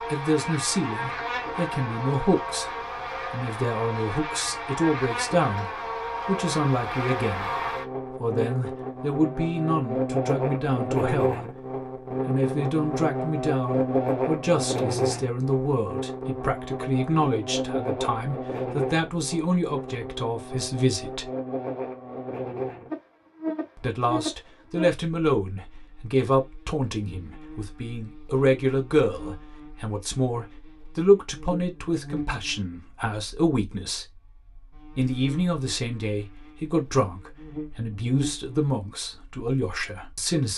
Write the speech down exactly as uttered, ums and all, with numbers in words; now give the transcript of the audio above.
If there's no ceiling, there can be no hooks, and if there are no hooks, it all breaks down, which is unlikely again, for then there would be none to drag me down to hell, and if they don't drag me down, what justice is there in the world? He practically acknowledged at the time that that was the only object of his visit. At last they left him alone and gave up taunting him with being a regular girl, and what's more, they looked upon it with compassion as a weakness. In the evening of the same day he got drunk and abused the monks to Alyosha. Cynicism